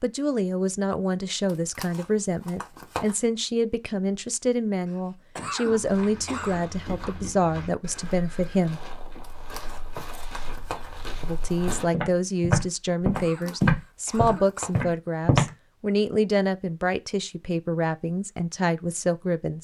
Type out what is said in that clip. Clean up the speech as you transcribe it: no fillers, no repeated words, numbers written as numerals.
But Julia was not one to show this kind of resentment, and since she had become interested in Manuel, she was only too glad to help the bazaar that was to benefit him. Novelties like those used as German favors, small books and photographs, were neatly done up in bright tissue paper wrappings and tied with silk ribbons.